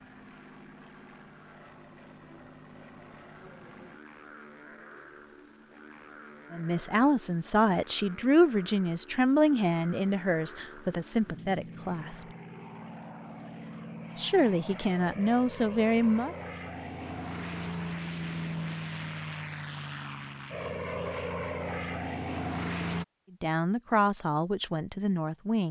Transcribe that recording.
When Miss Allison saw it, she drew Virginia's trembling hand into hers with a sympathetic clasp. "Surely he cannot know so very much." Down the cross hall which went to the north wing.